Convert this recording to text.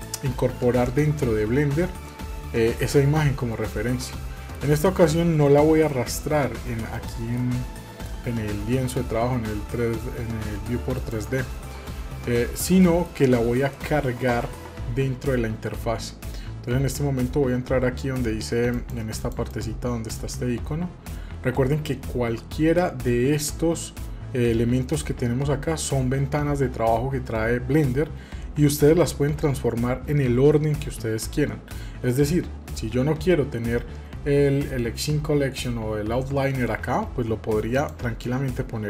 incorporar dentro de Blender esa imagen como referencia. En esta ocasión no la voy a arrastrar aquí en el lienzo de trabajo, en el viewport 3D, sino que la voy a cargar dentro de la interfaz. Entonces en este momento voy a entrar aquí donde dice, en esta partecita donde está este icono. Recuerden que cualquiera de estos elementos que tenemos acá son ventanas de trabajo que trae Blender y ustedes las pueden transformar en el orden que ustedes quieran. Es decir, si yo no quiero tener el Scene Collection o el Outliner acá, pues lo podría tranquilamente poner